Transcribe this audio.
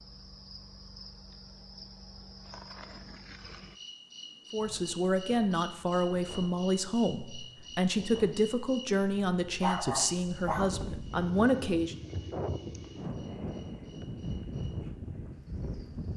Forces were again not far away from Molly's home, and she took a difficult journey on the chance of seeing her husband. On one occasion,